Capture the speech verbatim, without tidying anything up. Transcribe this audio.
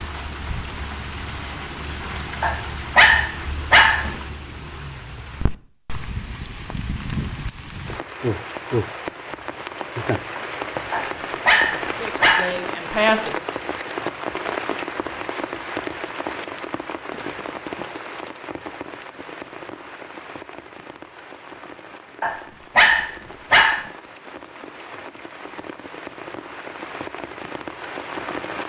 Tuh, tuh. Bisa. Six leg and past it.